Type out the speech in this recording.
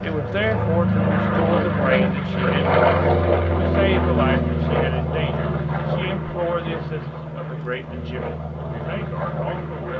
It was therefore to restore the brain that she had lost, to save the life that she had endangered, she implored the assistance of the great Egyptian, Hagar, also